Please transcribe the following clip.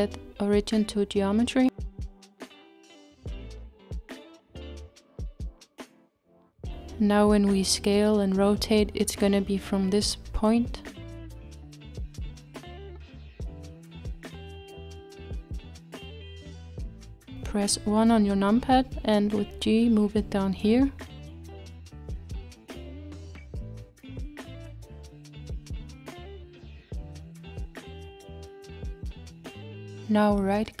Origin to geometry. Now when we scale and rotate, it's going to be from this point. Press 1 on your numpad and with G move it down here. Now right